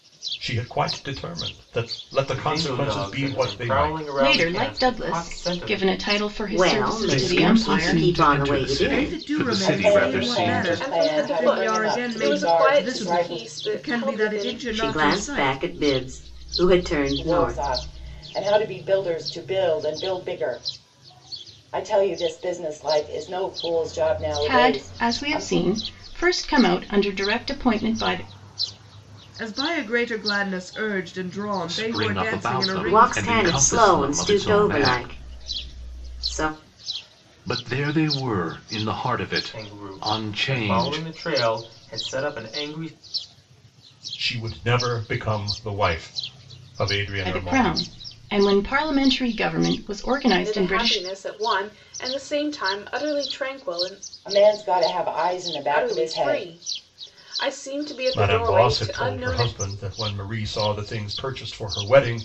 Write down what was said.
She had quite determined that let the consequences be what they might. Later, like Douglas, given a title for his services to the Empire, keep on the way to the city rather seemed to... It was a quiet peace that can be that she glanced back at Bibbs, who had turned north. And how to be builders to build and build bigger. I tell you, this business life is no fool's job nowadays. Had, as we have seen, first come out under direct appointment by the... As by a greater gladness urged and drawn, they were dancing in a ring. Walks kind of slow and stooped over like. So. But there they were, in the heart of it, unchanged. Following the trail, had set up an angry... She would never become the wife of Adrian Urmand. By the Crown. And when parliamentary government was organized in British... happiness at one, and the same time utterly tranquil and... A man's got to have eyes in the back of his head. I seem to be at the doorway to unknown... Madame Voss had told her husband that when Marie saw the things purchased for her wedding,